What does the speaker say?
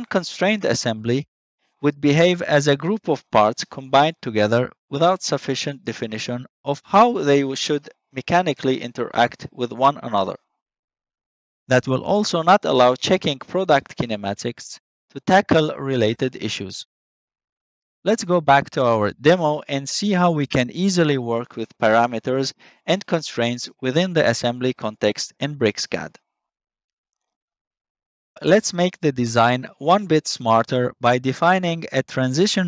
unconstrained assembly would behave as a group of parts combined together without sufficient definition of how they should mechanically interact with one another. That will also not allow checking product kinematics to tackle related issues. Let's go back to our demo and see how we can easily work with parameters and constraints within the assembly context in BricsCAD. Let's make the design one bit smarter by defining a transition